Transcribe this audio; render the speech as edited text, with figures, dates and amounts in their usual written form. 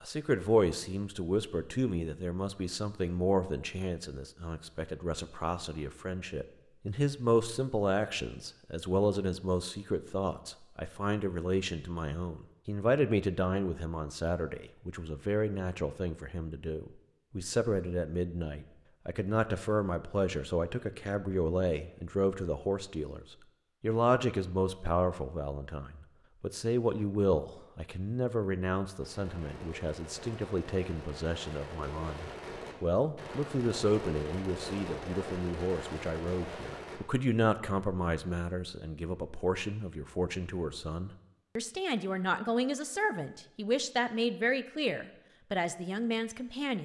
A secret voice seems to whisper to me that there must be something more than chance in this unexpected reciprocity of friendship. In his most simple actions, as well as in his most secret thoughts, I find a relation to my own. He invited me to dine with him on Saturday, which was a very natural thing for him to do. We separated at midnight. I could not defer my pleasure, so I took a cabriolet and drove to the horse dealer's. Your logic is most powerful, Valentine, but say what you will, I can never renounce the sentiment which has instinctively taken possession of my mind. Well, look through this opening and you will see the beautiful new horse which I rode here. But could you not compromise matters and give up a portion of your fortune to her son? Understand, you are not going as a servant. He wished that made very clear, but as the young man's companion,